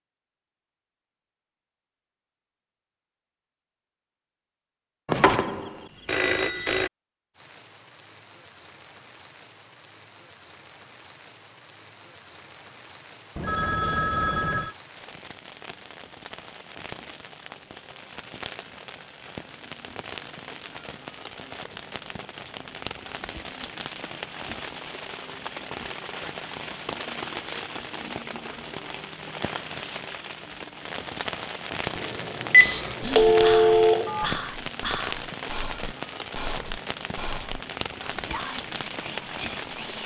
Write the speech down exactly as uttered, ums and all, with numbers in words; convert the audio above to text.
Sometimes the things you see